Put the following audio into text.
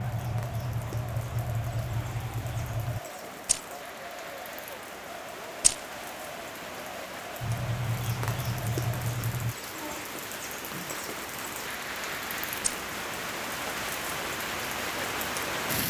(no speech)